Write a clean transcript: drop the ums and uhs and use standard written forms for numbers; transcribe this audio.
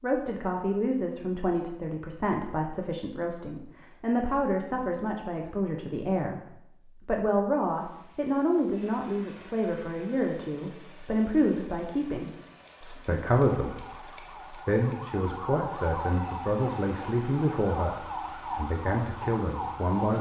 Roasted coffee loses from 20 to 30% by sufficient roasting, and the powder suffers much by exposure to the air. But while raw, it not only does not lose its flavor for a year or two, but improves by keeping. They covered them. Then she was quite certain the brothers lay sleeping before her, and began to kill them one by one.